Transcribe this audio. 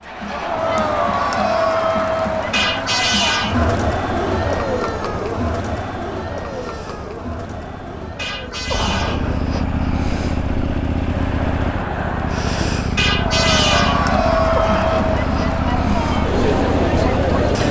(no speech)